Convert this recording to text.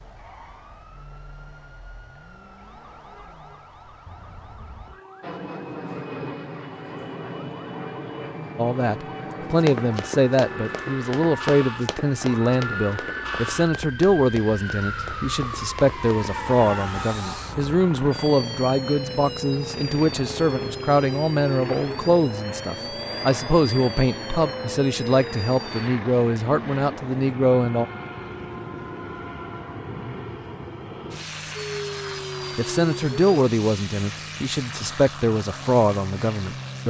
All that. Plenty of them say that, but he was a little afraid of the Tennessee land bill. If Senator Dilworthy wasn't in it, he should suspect there was a fraud on the government. His rooms were full of dry goods boxes, into which his servant was crowding all manner of old clothes and stuff. I suppose he will paint pub. He said he should like to help the Negro. His heart went out to the Negro and all. If Senator Dilworthy wasn't in it, he should suspect there was a fraud on the government.